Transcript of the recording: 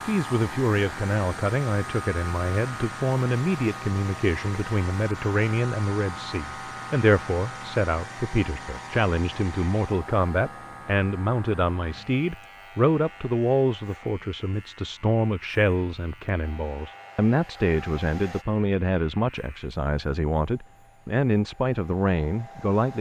Pleased with the fury of canal cutting, I took it in my head to form an immediate communication between the Mediterranean and the Red Sea, and therefore set out for Petersburg, challenged him to mortal combat, and, mounted on my steed, rode up to the walls of the fortress amidst a storm of shells and cannonballs. When that stage was ended, the pony had had as much exercise as he wanted, and in spite of the rain, Golightly